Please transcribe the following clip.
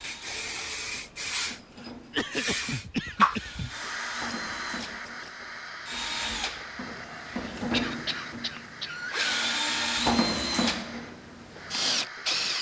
(no speech)